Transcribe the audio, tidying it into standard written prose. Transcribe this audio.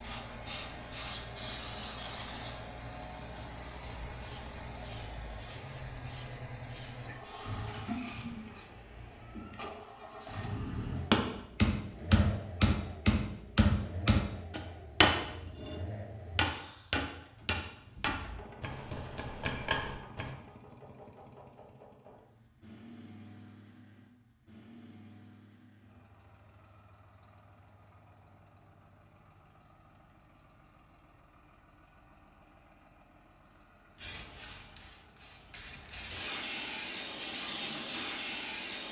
(no speech)